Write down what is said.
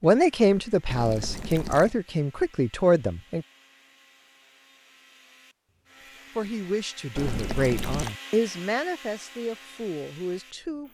When they came to the palace, King Arthur came quickly toward them, for he wished to do her great honor. He is manifestly a fool who is too